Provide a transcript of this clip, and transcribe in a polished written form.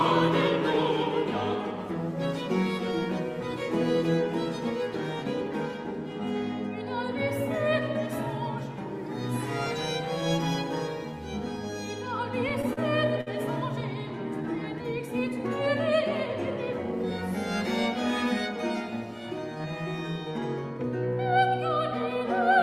(no speech)